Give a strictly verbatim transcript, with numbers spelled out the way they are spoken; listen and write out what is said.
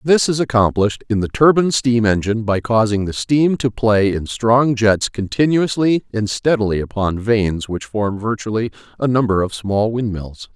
This is accomplished in the turbine steam engine by causing the steam to play in strong jets continuously and steadily upon vanes which form virtually a number of small windmills.